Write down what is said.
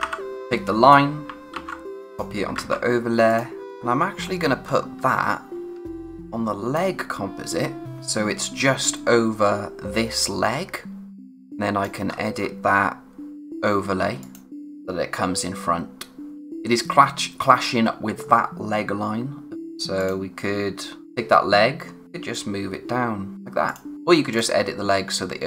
take the line, copy it onto the overlay, and I'm actually going to put that on the leg composite, so it's just over this leg. And then I can edit that overlay so that it comes in front. It is clashing with that leg line, so we could take that leg, we could just move it down like that. Or you could just edit the leg so that